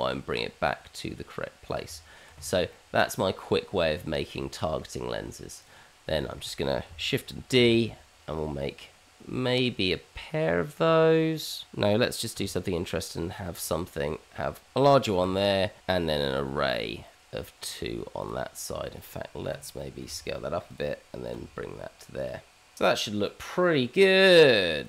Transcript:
and bring it back to the correct place. So that's my quick way of making targeting lenses. Then I'm just going to Shift and D, and we'll make maybe a pair of those. No, let's just do something interesting and have a larger one there, and then an array of 2 on that side. In fact, let's maybe scale that up a bit and then bring that to there. So that should look pretty good.